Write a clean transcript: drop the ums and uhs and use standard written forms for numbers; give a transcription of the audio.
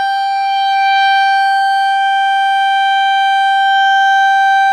(no speech)